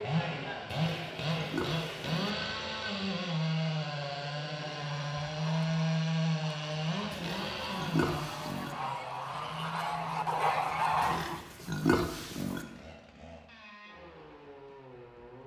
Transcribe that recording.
(no speech)